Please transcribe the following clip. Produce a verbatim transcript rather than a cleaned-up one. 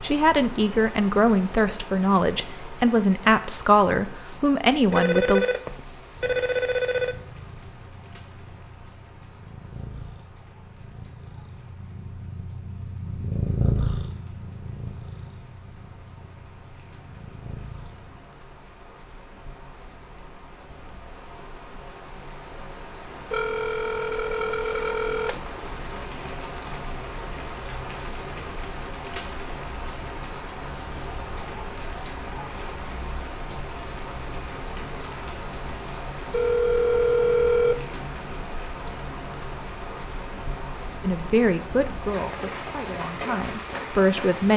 She had an eager and growing thirst for knowledge, and was an apt scholar, whom anyone with the a very good girl for quite a long time, furnished with many